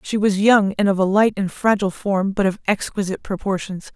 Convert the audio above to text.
She was young and of a light and fragile form, but of exquisite proportions.